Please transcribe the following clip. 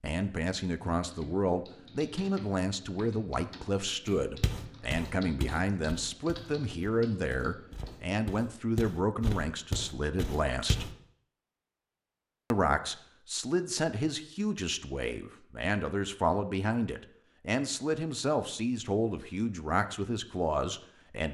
and passing across the world, they came at last to where the White Cliffs stood, and coming behind them split them here and there, and went through their broken ranks to Slid at last. The rocks, Slid sent his hugest wave, and others followed behind it, and Slid himself seized hold of huge rocks with his claws, and